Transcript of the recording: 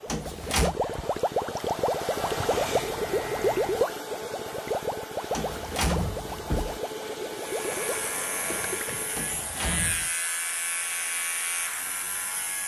(no speech)